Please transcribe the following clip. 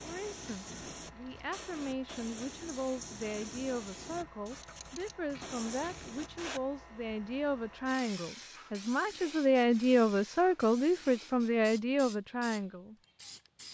For instance, the affirmation which involves the idea of a circle differs from that which involves the idea of a triangle, as much as the idea of a circle differs from the idea of a triangle.